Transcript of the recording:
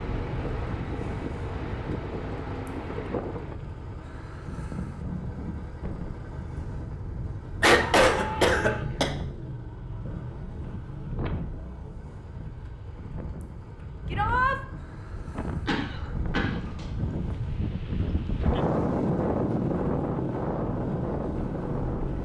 (no speech)